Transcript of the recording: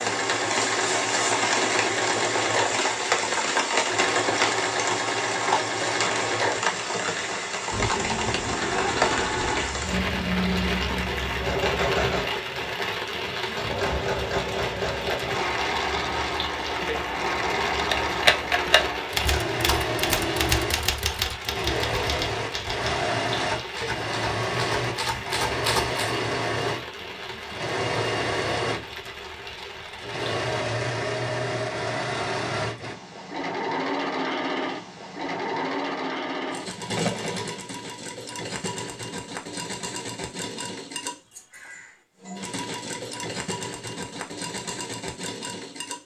(no speech)